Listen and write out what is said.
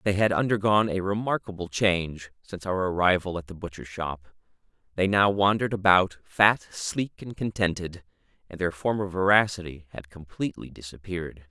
They had undergone a remarkable change since our arrival at the butcher's shop. They now wandered about, fat, sleek, and contented, and their former voracity had completely disappeared.